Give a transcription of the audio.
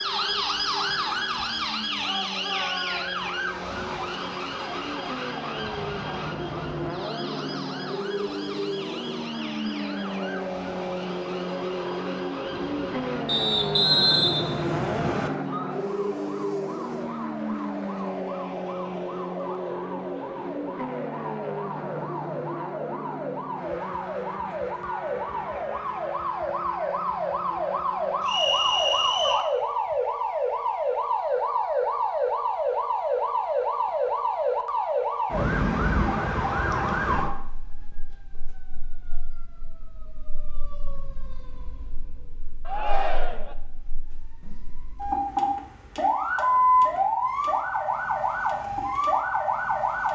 (no speech)